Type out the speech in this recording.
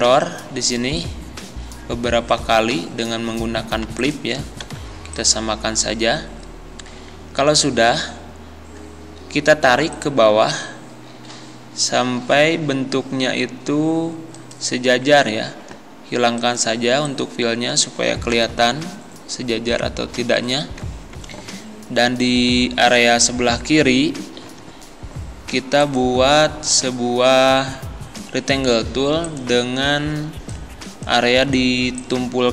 error di sini beberapa kali dengan menggunakan flip ya. Kita samakan saja. Kalau sudah, kita tarik ke bawah sampai bentuknya itu sejajar ya. Hilangkan saja untuk filenya supaya kelihatan sejajar atau tidaknya. Dan di area sebelah kiri kita buat sebuah rectangle tool dengan area ditumpulkan